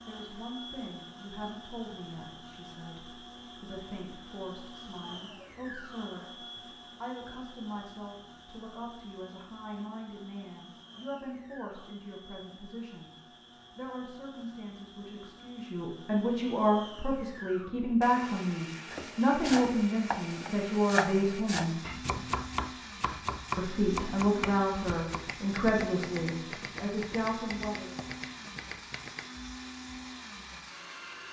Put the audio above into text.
"There's one thing you haven't told me yet," she said, with a faint, forced smile. "Oh, sir, I have accustomed myself to look up to you as a high-minded man. You have been forced into your present position. There are circumstances which excuse you, and which you are purposely keeping back from me. Nothing will convince me that you are a base woman." Her feet, and looked round her incredulously, as if doubting whether